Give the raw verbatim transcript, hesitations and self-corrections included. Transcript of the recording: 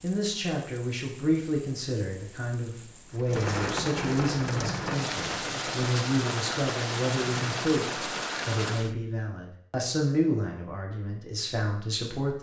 In this chapter we shall briefly consider the kind of way in which such reasoning is attempted, with a view to discovering whether we can prove that it may be valid, unless some new line of argument is found to support